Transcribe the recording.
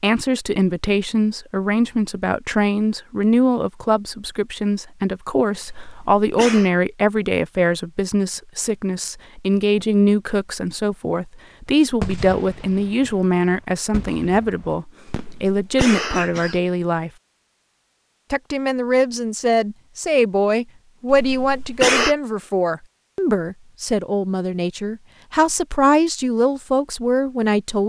answers to invitations, arrangements about trains, renewal of club subscriptions, and of course, all the ordinary everyday affairs of business, sickness, engaging new cooks, and so forth. These will be dealt with in the usual manner as something inevitable, a legitimate part of our daily life. Tucked him in the ribs and said, "Say, boy, what do you want to go to Denver for?" "Denver," said Old Mother Nature. "How surprised you little folks were when I told